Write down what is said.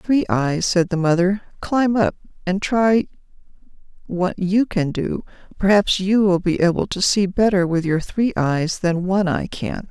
"Three Eyes," said the mother, "climb up and try what you can do. Perhaps you will be able to see better with your 3 eyes than 1 eye can."